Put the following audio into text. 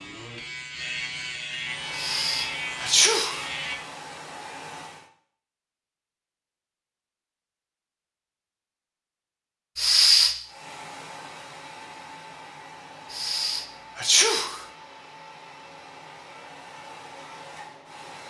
Achoo!